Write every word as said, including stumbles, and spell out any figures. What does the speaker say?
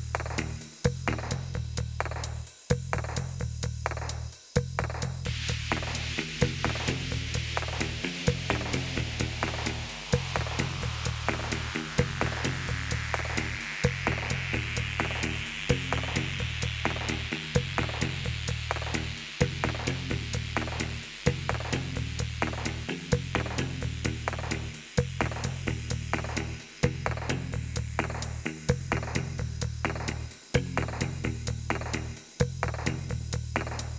(no speech)